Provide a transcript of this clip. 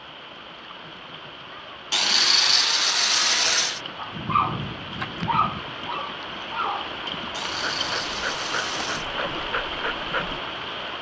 (no speech)